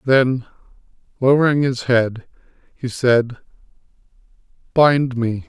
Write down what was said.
Then, lowering his head, he said, "Bind me."